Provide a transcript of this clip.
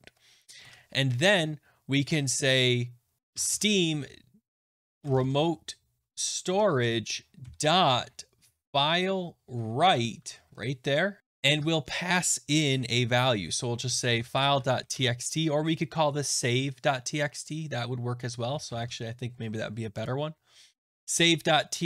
And then we can say Steam remote storage dot file write right there, and we'll pass in a value. So we'll just say file.txt, or we could call this save.txt. That would work as well. So actually, I think maybe that would be a better one. Save.txt